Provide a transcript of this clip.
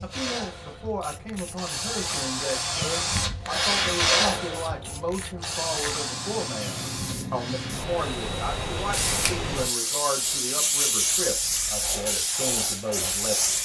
A few minutes before I came upon the hurricane deck, sir, I thought they were something like motion forward of the foreman. Oh, Mr. Cornwood, I would like to see you in regard to the upriver trip, I said as soon as the boat had left.